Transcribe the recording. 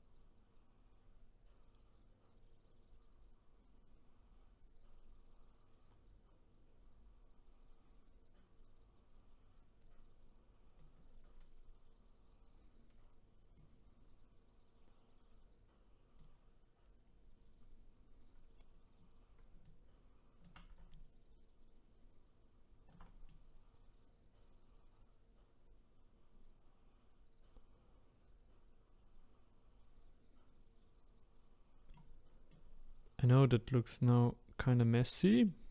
I know that looks now kind of messy,